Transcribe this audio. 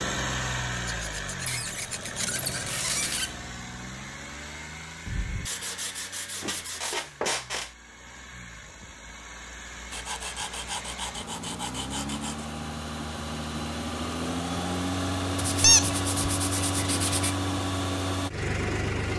(no speech)